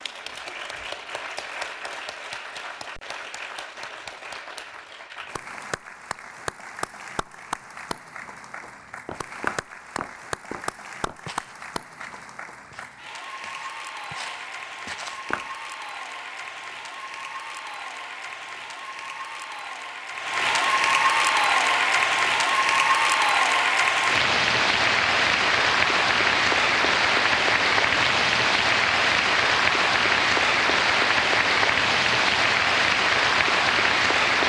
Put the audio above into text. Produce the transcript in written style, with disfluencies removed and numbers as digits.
(no speech)